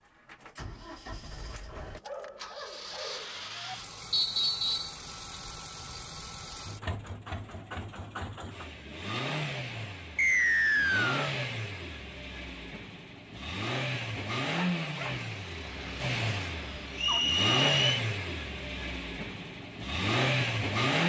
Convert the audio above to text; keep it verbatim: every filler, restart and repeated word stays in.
(no speech)